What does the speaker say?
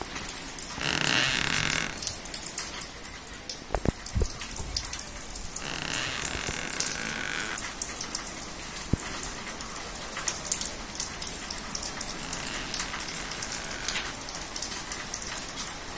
(no speech)